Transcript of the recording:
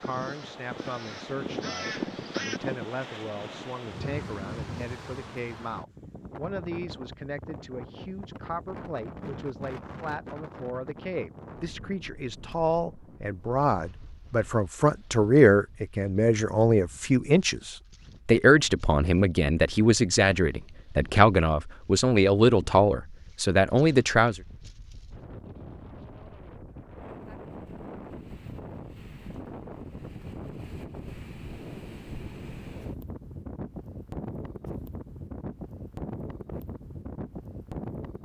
Karn snapped on the searchlight. Lieutenant Leffingwell swung the tank around and headed for the cave mouth. One of these was connected to a huge copper plate which was laid flat on the floor of the cave. This creature is tall and broad, but from front to rear it can measure only a few inches. They urged upon him again that he was exaggerating, that Kalganov was only a little taller, so that only the trousers...